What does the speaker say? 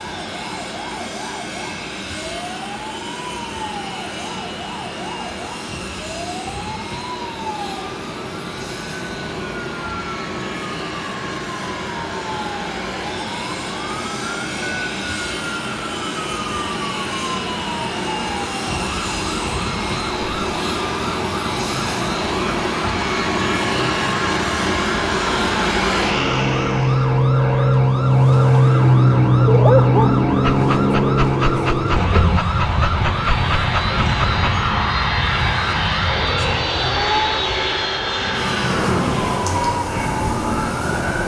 (no speech)